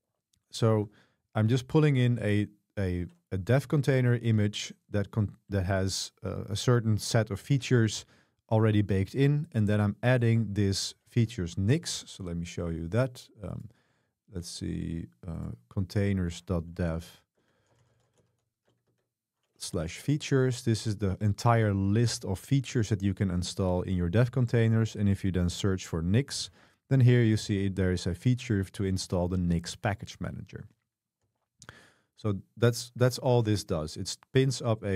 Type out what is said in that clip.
So I'm just pulling in a dev container image that has a certain set of features already baked in, and then I'm adding this features NIX. So let me show you that. Let's see, containers.dev/features. This is the entire list of features that you can install in your dev containers. And if you then search for NIX, then here you see there is a feature to install the NIX package manager. So that's all this does. It spins up